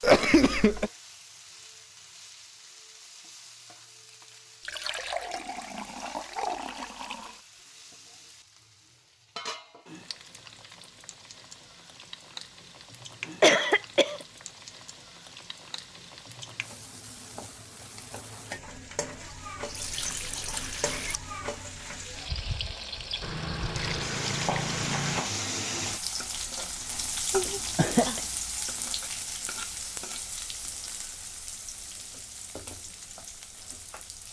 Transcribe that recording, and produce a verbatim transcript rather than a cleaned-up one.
(no speech)